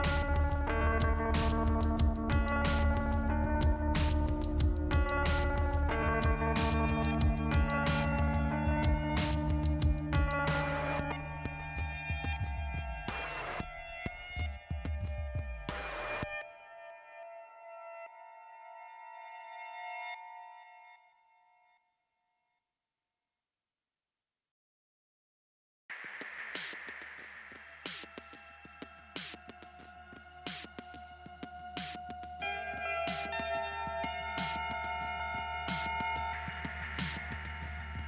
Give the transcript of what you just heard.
(no speech)